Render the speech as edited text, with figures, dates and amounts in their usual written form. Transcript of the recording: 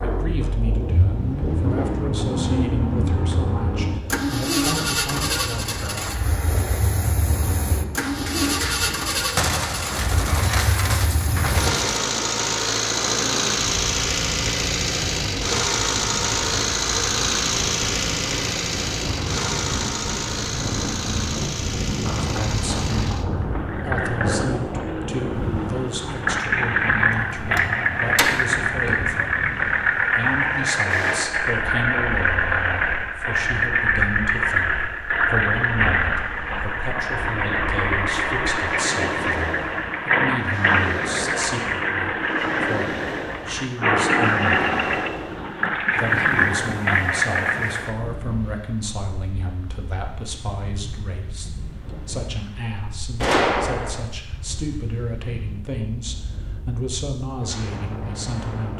It grieved me to death, for after associating with her so much, I had come to those extraordinary trees, but he was afraid of them. And besides, there came a lull, for she had begun to think. For one moment, her petrified gaze fixed itself there. It made him wince secretly, for she was unreal. That he was one himself was far from reconciling him to that despised race. Such an ass, and said such stupid, irritating things, and was so nauseatingly sentimental.